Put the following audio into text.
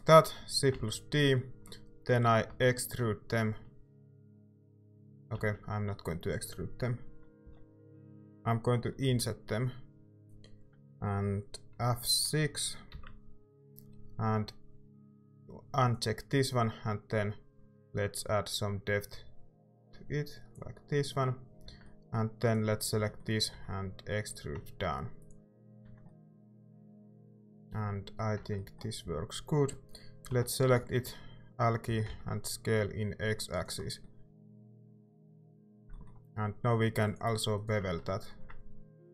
that, C plus D, then I extrude them. Okay, I'm not going to extrude them. I'm going to inset them. And F6. And uncheck this one, and then let's add some depth to it, like this one. And then let's select this and extrude down. And I think this works good. Let's select it, algae, and scale in x-axis. And now we can also bevel that.